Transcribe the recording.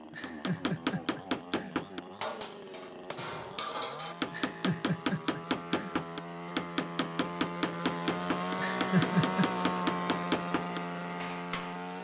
(no speech)